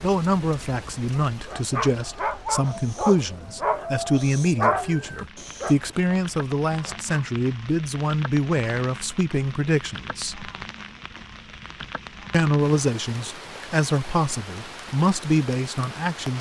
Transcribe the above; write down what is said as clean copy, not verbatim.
though a number of facts unite to suggest some conclusions as to the immediate future, the experience of the last century bids one beware of sweeping predictions. Generalizations, as are possible, must be based on actions